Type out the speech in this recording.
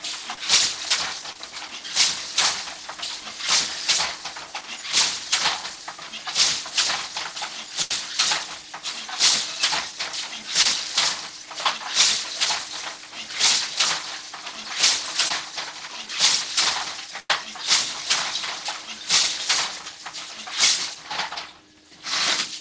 (no speech)